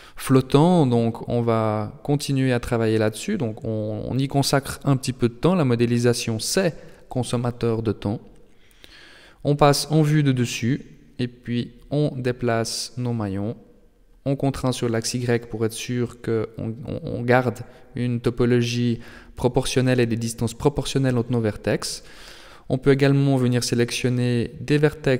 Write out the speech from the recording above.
flottant, donc on va continuer à travailler là-dessus. Donc on y consacre un petit peu de temps. La modélisation, c'est consommateur de temps. On passe en vue de dessus et puis on déplace nos maillons. On contraint sur l'axe Y pour être sûr qu'on garde une topologie proportionnelle et des distances proportionnelles entre nos vertex. On peut également venir sélectionner des vertex